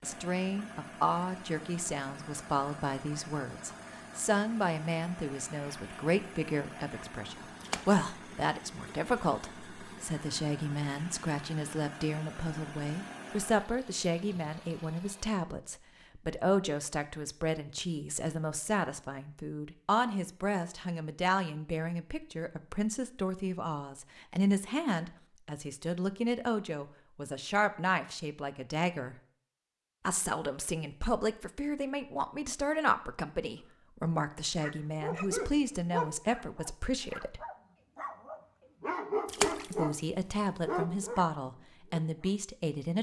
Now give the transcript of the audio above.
A strain of odd, jerky sounds was followed by these words, sung by a man through his nose with great vigor of expression. "Well, that is more difficult," said the Shaggy Man, scratching his left ear in a puzzled way. For supper, the Shaggy Man ate one of his tablets, but Ojo stuck to his bread and cheese as the most satisfying food. On his breast hung a medallion bearing a picture of Princess Dorothy of Oz, and in his hand, as he stood looking at Ojo, was a sharp knife shaped like a dagger. "I seldom sing in public for fear they might want me to start an opera company," remarked the Shaggy Man, who was pleased to know his effort was appreciated. Woozy a tablet from his bottle, and the beast ate it in a